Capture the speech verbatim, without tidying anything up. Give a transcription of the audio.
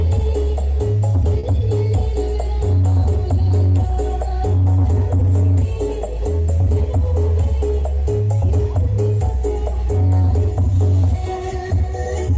(no speech)